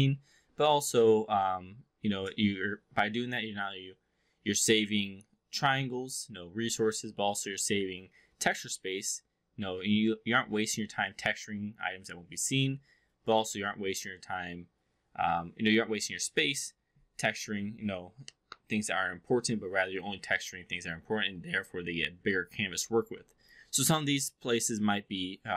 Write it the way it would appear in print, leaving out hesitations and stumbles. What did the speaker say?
but also, you know, by doing that, you're saving triangles, you know, resources, but also you're saving texture space. You know, you aren't wasting your time texturing items that won't be seen, but also you aren't wasting your time, you know, you aren't wasting your space texturing, you know, things that aren't important, but rather you're only texturing things that are important, and therefore they get a bigger canvas to work with. So some of these places might be